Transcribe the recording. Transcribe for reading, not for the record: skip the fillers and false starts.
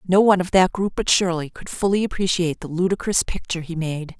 No one of that group but Shirley could fully appreciate the ludicrous picture he made.